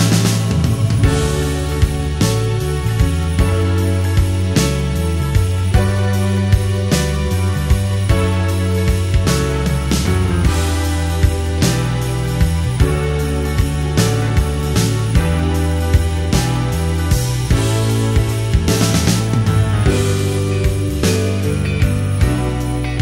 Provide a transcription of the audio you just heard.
(no speech)